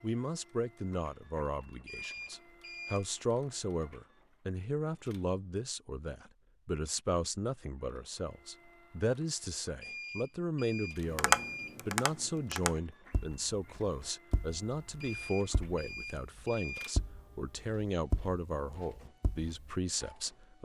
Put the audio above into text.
We must break the knot of our obligations, how strong soever, and hereafter love this or that, but espouse nothing but ourselves. That is to say, let the remainder be our own, but not so joined and so close as not to be forced away without flaying us or tearing out part of our whole. These precepts